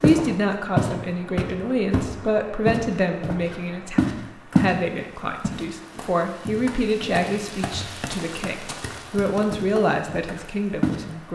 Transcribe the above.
These did not cause them any great annoyance, but prevented them from making an attack, had they been inclined to do so. For he repeated Shaggy's speech to the king, who at once realized that his kingdom was in